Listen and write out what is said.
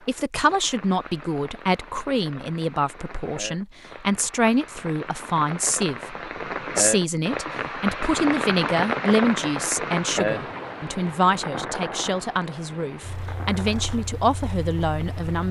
If the colour should not be good, add cream in the above proportion and strain it through a fine sieve. Season it and put in the vinegar, lemon juice and sugar to invite her to take shelter under his roof and eventually to offer her the loan of an